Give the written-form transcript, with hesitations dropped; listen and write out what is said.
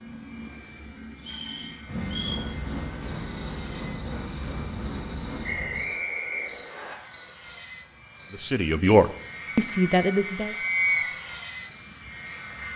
The city of York. You see that it is better.